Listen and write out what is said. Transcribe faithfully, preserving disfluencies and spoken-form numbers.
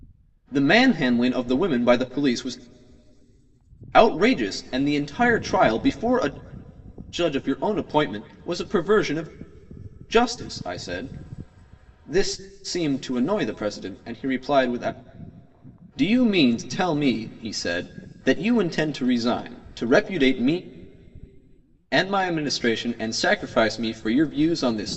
The manhandling of the women by the police was outrageous, and the entire trial before a judge of your own appointment was a perversion of justice," I said. This seemed to annoy the President, and he replied with apprehension. "Do you mean to tell me," he said, "that you intend to resign, to repudiate me and my administration, and sacrifice me for your views on this